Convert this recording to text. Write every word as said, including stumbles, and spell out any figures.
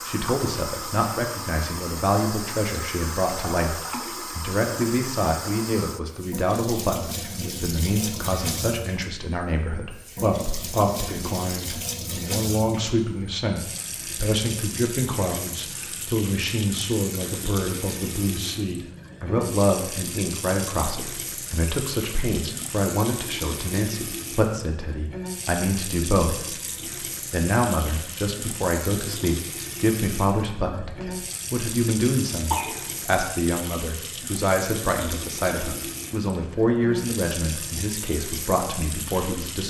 She told us of it, not recognizing what a valuable treasure she had brought to light. And directly we saw it, we knew it was the redoubtable button that has been the means of causing such interest in our neighborhood. Up, up they climbed, in one long sweeping ascent, passing through dripping clouds, till the machine soared like a bird above the blue sea. I wrote love in ink right across it, and I took such pains, for I wanted to show it to Nancy. But, said Teddy, I mean to do both. And now, Mother, just before I go to sleep, give me Father's button. What have you been doing, son? Asked the young mother, whose eyes had brightened at the sight of him. He was only four years in the regiment, and his case was brought to me before he was discharged.